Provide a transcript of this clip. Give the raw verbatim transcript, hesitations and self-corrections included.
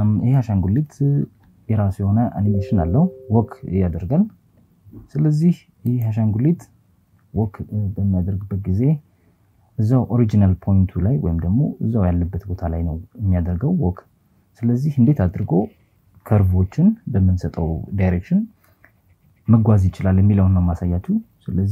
ይሄ አሻንጉሊት የራሱ የሆነ አኒሜሽን አለው ወክ ያደርጋል ስለዚህ ይሄ አሻንጉሊት ወክ በሚያደርግበት ጊዜ እዛው ኦሪጂናል ፖይንቱ ላይ ወይም ደግሞ እዛው ያለበት ቦታ ላይ ነው የሚያደርገው ወክ ስለዚህ እንዴት አድርጎ ከርቮችን በመንሰጠው ዳይሬክሽን መጓዝ ይችላል የሚለውን ነው ማሳያችሁ ስለዚህ